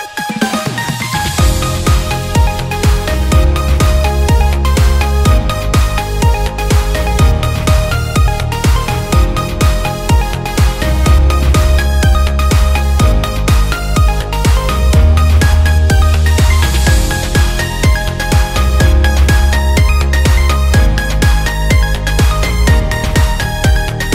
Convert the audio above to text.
(no speech)